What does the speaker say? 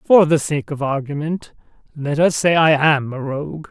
For the sake of argument, let us say I am a rogue.